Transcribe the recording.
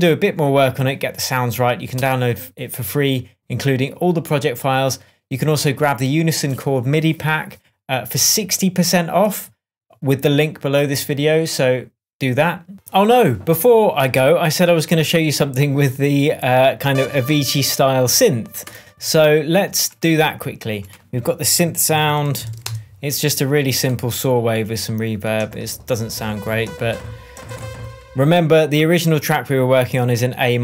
do a bit more work on it, get the sounds right, you can download it for free, including all the project files. You can also grab the Unison Chord MIDI pack for 60% off with the link below this video, so do that. Oh no, before I go, I said I was going to show you something with the kind of Avicii style synth. So let's do that quickly. We've got the synth sound. It's just a really simple saw wave with some reverb. It doesn't sound great, but remember the original track we were working on is in A